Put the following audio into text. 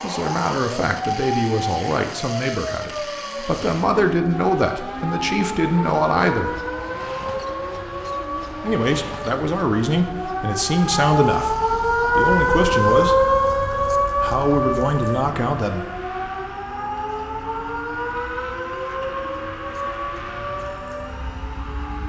As a matter of fact, the baby was all right. Some neighbor had it. But the mother didn't know that, and the chief didn't know it either. Anyways, that was our reasoning, and it seemed sound enough. The only question was how we were going to knock out that...